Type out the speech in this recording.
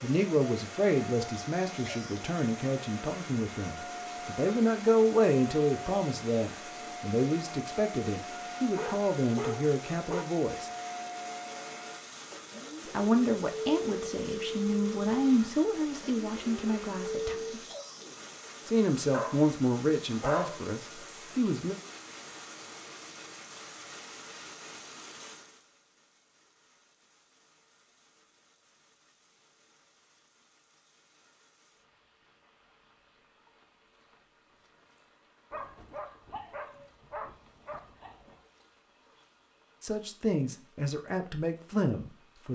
The negro was afraid lest his master should return and catch him talking with them, but they would not go away until he had promised that, when they least expected it, he would call them to hear a capital voice. I wonder what Aunt would say if she knew what I am so earnestly watching through my glass at times. Seeing himself once more rich and prosperous, he was such things as are apt to make phlegm, for